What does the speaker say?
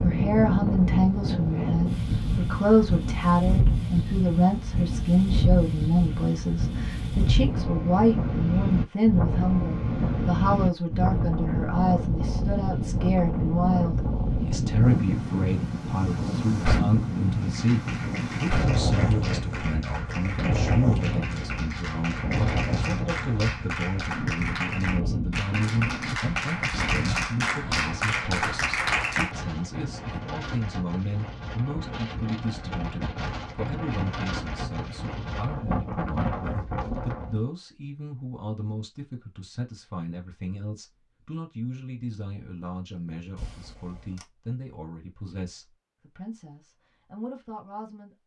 Her hair hung in tangles from her head. Her clothes were tattered, and through the rents her skin showed in many places. Her cheeks were white and worn thin with hunger. The hollows were dark under her eyes, and they stood out scared and wild. He is terribly afraid the pirate threw his uncle into the sea. Dr. Silver was to find out from it and sure that it has been drowned. So the doctor left the boy to play with the animals in the dining room and tried to stay in for plans and purposes. The sense is, of all things among men, the most equally distributed, for everyone thinks himself superpower and provided, but those even who are the most difficult to satisfy in everything else do not usually desire a larger measure of this quality than they already possess. The princess, and would have thought Rosamond